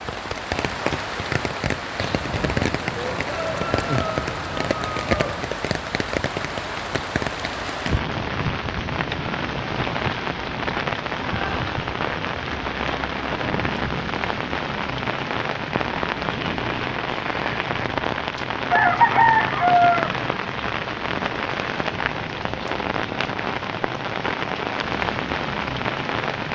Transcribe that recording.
(no speech)